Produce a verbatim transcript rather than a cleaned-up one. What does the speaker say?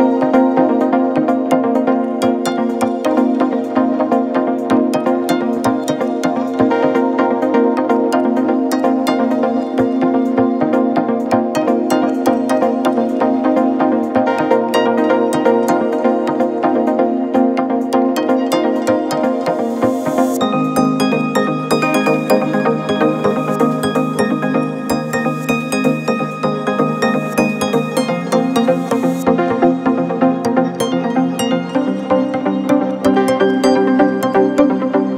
(no speech)